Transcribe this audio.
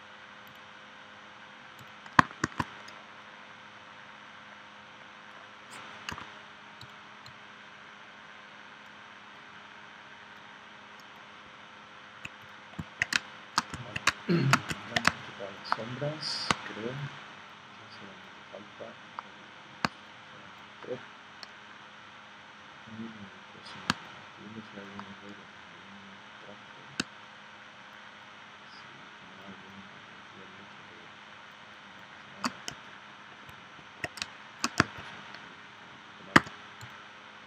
Vamos a quitar las sombras, creo. Solamente falta 3. Tuvimos algún error en algún transfer. Sí, no hay mucho